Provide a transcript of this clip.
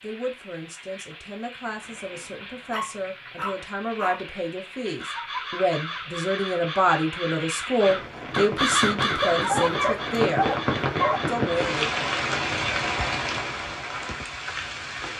They would, for instance, attend the classes of a certain professor until the time arrived to pay their fees. When, deserting in a body to another school, they would proceed to play the same trick there. Go away.